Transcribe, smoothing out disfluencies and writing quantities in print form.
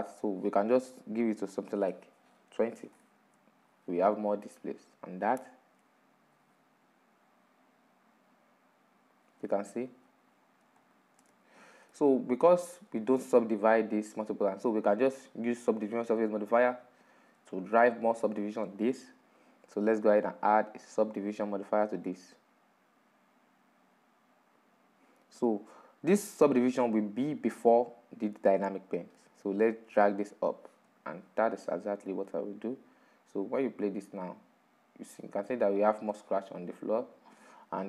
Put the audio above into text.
So we can just give it to something like 20. We have more displays, and that you can see. So because we don't subdivide this multiple lines, so we can just use subdivision surface modifier to drive more subdivision on this. So let's go ahead and add a subdivision modifier to this. So this subdivision will be before the dynamic paint. So let's drag this up, and that is exactly what I will do. So when you play this now, you can see that we have more scratch on the floor, and